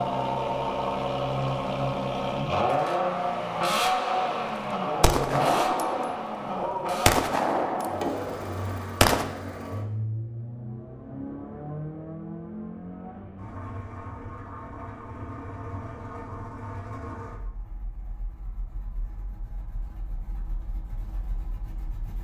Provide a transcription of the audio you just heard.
(no speech)